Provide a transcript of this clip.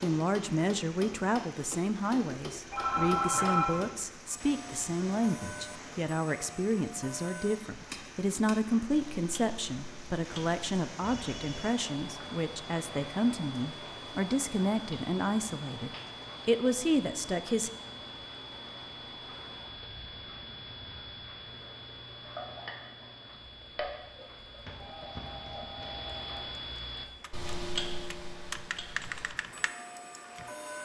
In large measure, we travel the same highways, read the same books, speak the same language, yet our experiences are different. It is not a complete conception, but a collection of object impressions which, as they come to me, are disconnected and isolated. It was he that stuck his...